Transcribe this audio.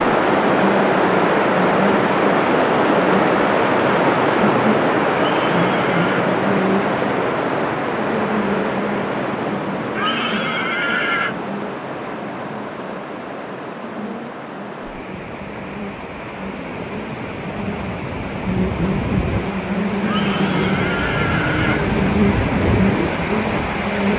(no speech)